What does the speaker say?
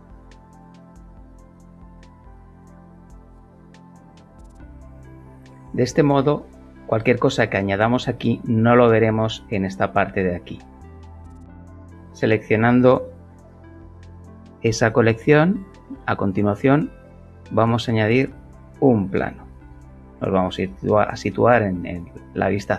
De este modo, cualquier cosa que añadamos aquí no lo veremos en esta parte de aquí. Seleccionando esa colección, a continuación vamos a añadir un plano. Nos vamos a situar en la vista